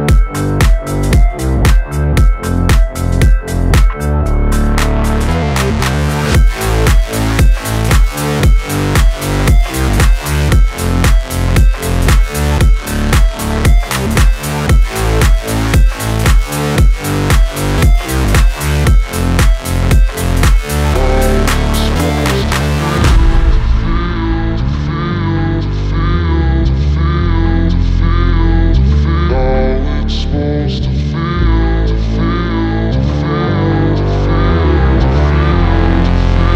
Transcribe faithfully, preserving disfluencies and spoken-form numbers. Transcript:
(no speech)